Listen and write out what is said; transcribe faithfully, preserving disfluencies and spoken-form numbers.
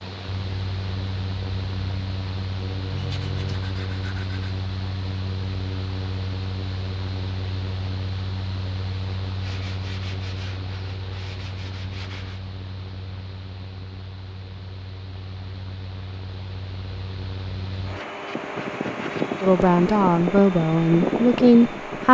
Little brown dog, Bobo, and looking